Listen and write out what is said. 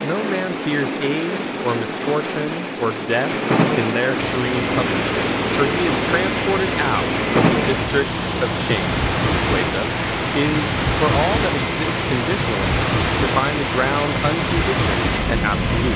No man fears age, or misfortune, or death in their serene company, for he is transported out from the districts of kings. Plato is, for all that exists conditionally, to find the ground unconditioned and absolute.